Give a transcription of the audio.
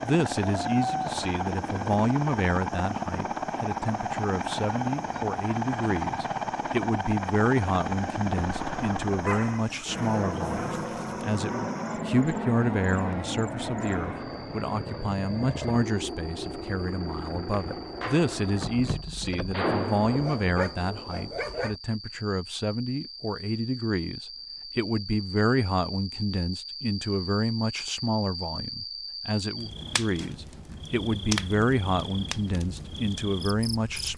this, it is easy to see that if a volume of air at that height had a temperature of 70 or 80 degrees, it would be very hot when condensed into a very much smaller volume, as it would. A cubic yard of air on the surface of the Earth would occupy a much larger space if carried a mile above it. This, it is easy to see that if a volume of air at that height had a temperature of 70 or 80 degrees, it would be very hot when condensed into a very much smaller volume, as it would. It would be very hot when condensed into a very much